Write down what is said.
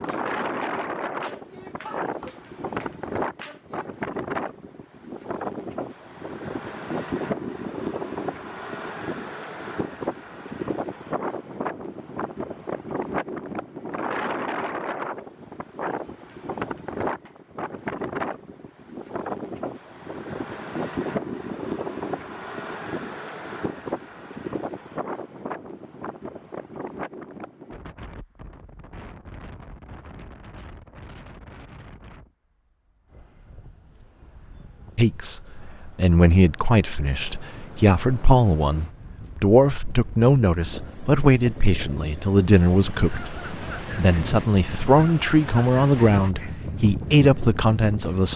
Cakes, and when he had quite finished, he offered Paul one. Dwarf took no notice, but waited patiently till the dinner was cooked. Then suddenly throwing Treecomber on the ground, he ate up the contents of the